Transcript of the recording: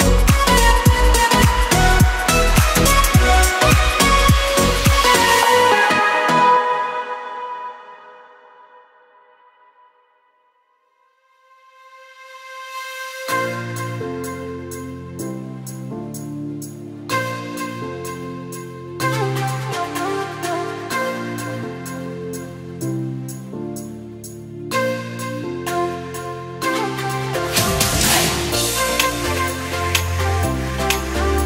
(no speech)